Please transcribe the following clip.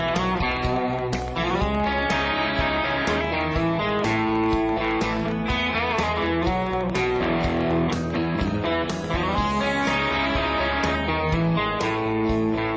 (no speech)